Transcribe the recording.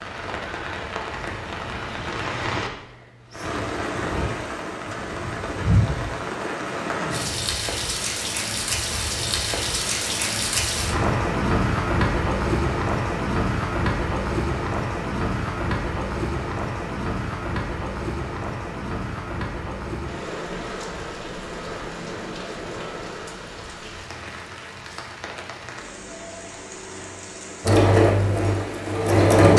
(no speech)